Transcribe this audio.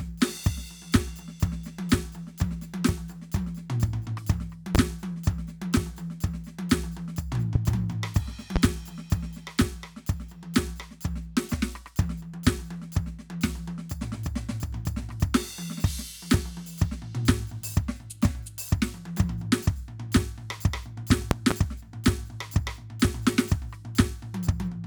(no speech)